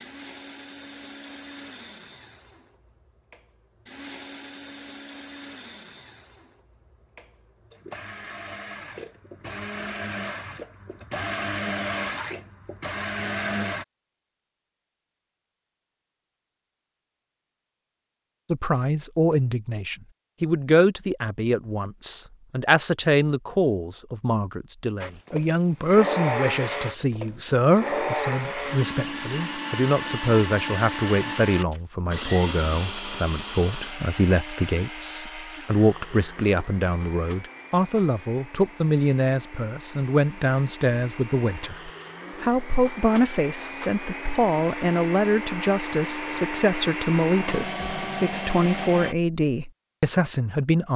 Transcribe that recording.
Surprise or indignation. He would go to the Abbey at once and ascertain the cause of Margaret's delay. "A young person wishes to see you, sir," he said respectfully. "I do not suppose I shall have to wait very long for my poor girl," Clement thought, as he left the gates and walked briskly up and down the road. Arthur Lovell took the millionaire's purse and went downstairs with the waiter. How Pope Boniface sent the Paul and a letter to Justus, successor to Mellitus, 624 AD. The assassin had been